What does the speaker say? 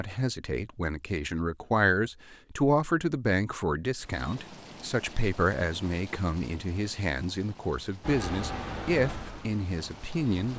hesitate, when occasion requires, to offer to the bank for discount such paper as may come into his hands in the course of business, if, in his opinion,